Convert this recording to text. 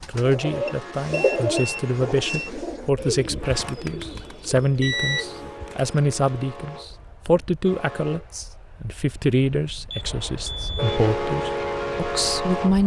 Clergy at that time consisted of a bishop, 46 presbyters, 7 deacons, as many subdeacons, 42 acolytes, and 50 readers, exorcists, and porters. With my